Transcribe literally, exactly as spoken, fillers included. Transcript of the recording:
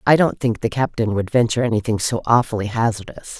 I don't think the captain would venture anything so awfully hazardous.